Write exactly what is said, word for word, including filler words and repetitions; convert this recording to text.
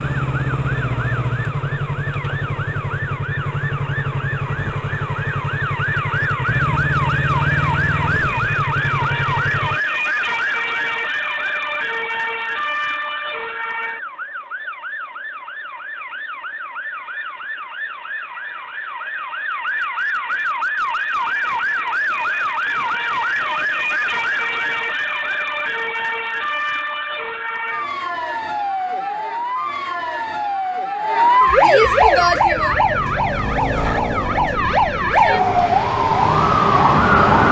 Please, God,